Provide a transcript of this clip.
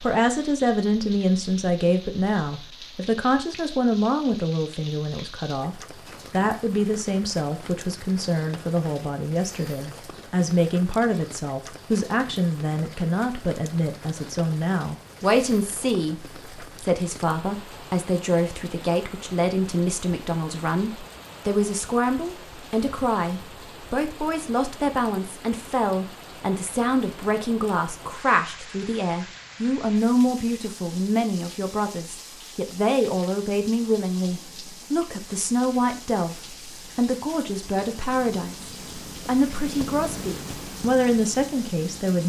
For as it is evident in the instance I gave but now, if the consciousness went along with the little finger when it was cut off, that would be the same self which was concerned for the whole body yesterday, as making part of itself, whose actions then it cannot but admit as its own now. "Wait and see," said his father, as they drove through the gate which led into Mr. MacDonald's run. There was a scramble and a cry. Both boys lost their balance and fell, and the sound of breaking glass crashed through the air. "You are no more beautiful than many of your brothers, yet they all obeyed me willingly. Look at the snow-white dove, and the gorgeous bird of paradise, and the pretty grosbeak." Whether in the second case there would